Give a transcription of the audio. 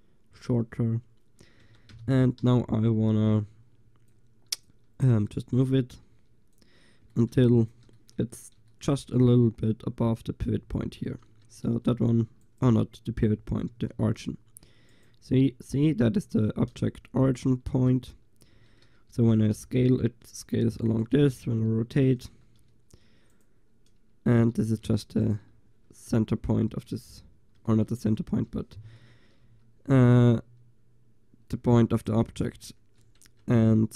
shorter. And now I wanna just move it until it's just a little bit above the pivot point here. So that one, not the pivot point, the origin. See, that is the object origin point. So when I scale, it scales along this. When I rotate, and this is just the center point of this, or not the center point, but the point of the object. And